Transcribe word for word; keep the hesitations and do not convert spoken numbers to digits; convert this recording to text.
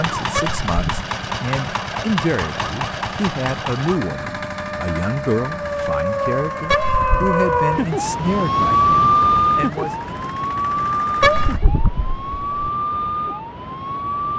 six months, and invariably he had a new woman, a young girl, fine character, who had been ensnared by him, and was